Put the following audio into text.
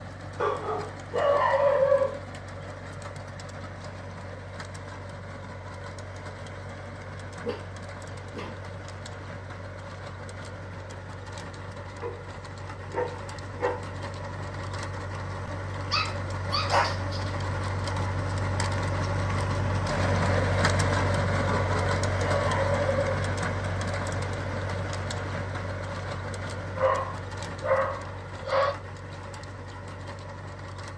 (no speech)